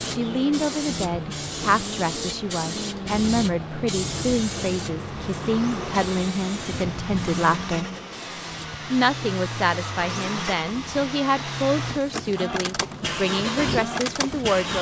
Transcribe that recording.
She leaned over the bed, half dressed as she was, and murmured pretty, cooing phrases, kissing, cuddling him, to contented laughter. Nothing would satisfy him then till he had clothed her suitably, bringing her dresses from the wardrobe